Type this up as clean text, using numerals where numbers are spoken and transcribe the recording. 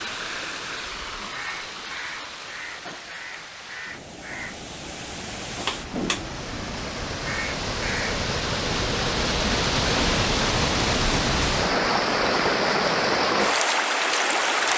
(no speech)